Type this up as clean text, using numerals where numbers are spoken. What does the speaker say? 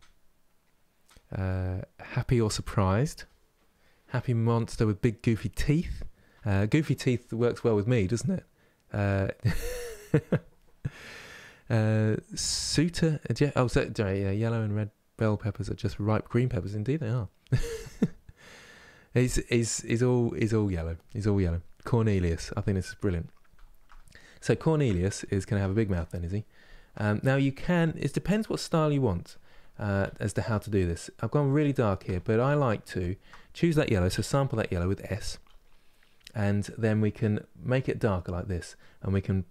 Happy or surprised. Happy monster with big goofy teeth. Goofy teeth works well with me, doesn't it? Suitor. Oh, sorry, yellow and red bell peppers are just ripe green peppers. Indeed, they are. He's all yellow. He's all yellow. Cornelius. I think this is brilliant. So Cornelius is going to have a big mouth then, is he? Now you can. It depends what style you want as to how to do this. I've gone really dark here, but I like to choose that yellow. So sample that yellow with S, and then we can make it darker like this, and we can